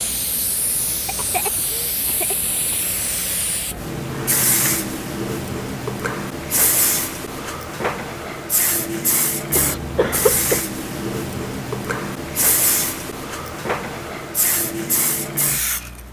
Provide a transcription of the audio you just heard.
(no speech)